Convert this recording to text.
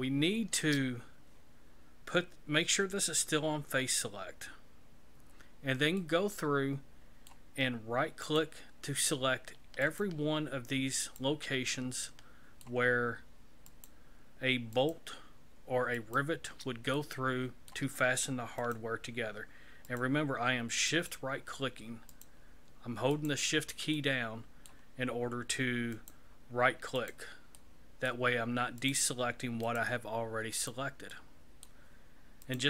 we need to make sure this is still on face select, and then go through and right click to select every one of these locations where a bolt or a rivet would go through to fasten the hardware together. And remember, I am shift right clicking. I'm holding the shift key down in order to right click. That way I'm not deselecting what I have already selected. And just